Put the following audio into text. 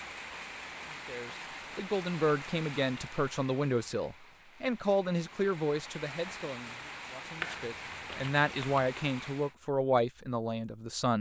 Who cares? The golden bird came again to perch on the windowsill, and called in his clear voice to the head scullion who was watching the spit, and that is why I came to look for a wife in the land of the sun.